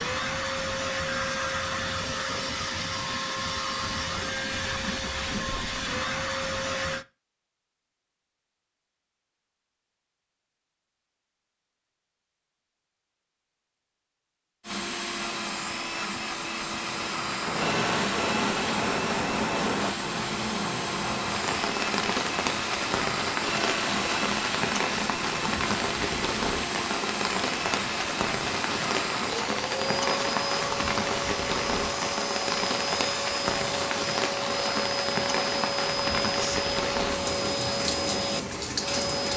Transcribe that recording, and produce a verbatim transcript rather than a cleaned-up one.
(no speech)